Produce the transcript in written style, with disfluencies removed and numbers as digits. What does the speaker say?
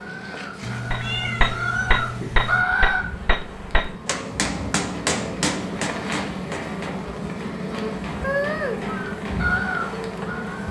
(no speech)